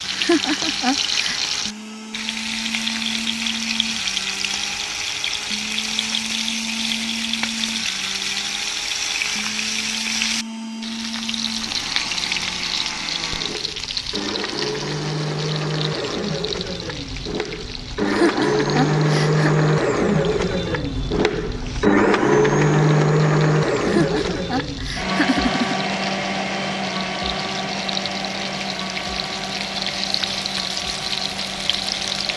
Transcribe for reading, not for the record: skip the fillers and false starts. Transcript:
(no speech)